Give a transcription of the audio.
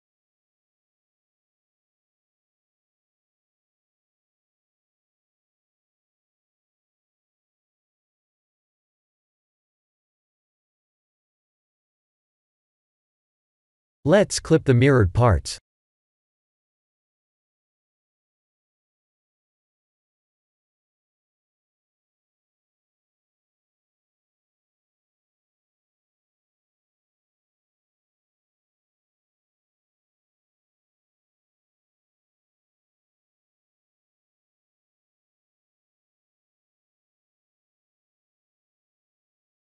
Let's clip the mirrored parts.